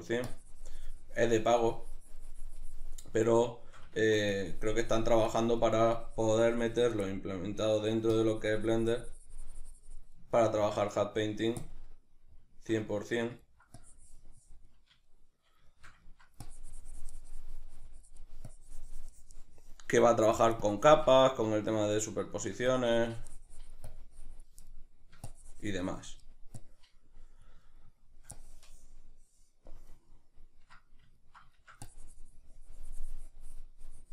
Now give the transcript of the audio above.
es de pago, pero creo que están trabajando para poder meterlo implementado dentro de lo que es Blender para trabajar Hard Painting 100%. Que va a trabajar con capas, con el tema de superposiciones y demás.